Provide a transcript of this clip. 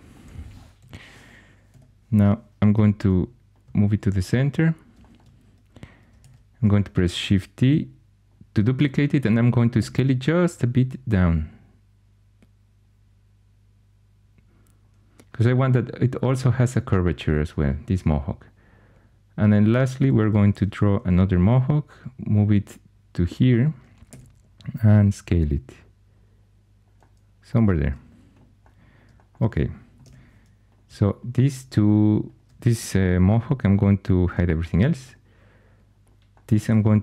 Now I'm going to move it to the center. I'm going to press Shift T to duplicate it, and I'm going to scale it just a bit down, because I want that it also has a curvature as well, this mohawk. And then lastly, we're going to draw another mohawk, move it to here, and scale it somewhere there. Okay, so this mohawk, I'm going to hide everything else. This I'm going